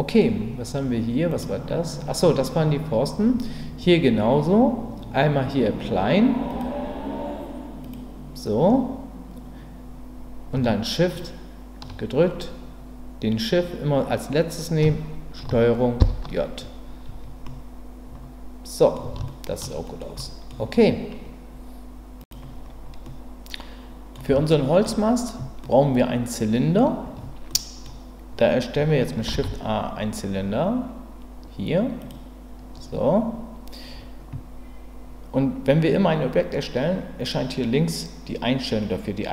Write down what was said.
Okay, was haben wir hier? Was war das? Achso, das waren die Pfosten. Hier genauso. Einmal hier Apply. So. Und dann Shift gedrückt. Den Shift immer als letztes nehmen. Steuerung J. So, das sieht auch gut aus. Okay. Für unseren Holzmast brauchen wir einen Zylinder. Da erstellen wir jetzt mit Shift A einen Zylinder. Hier. So. Und wenn wir immer ein Objekt erstellen, erscheint hier links die Einstellung dafür, die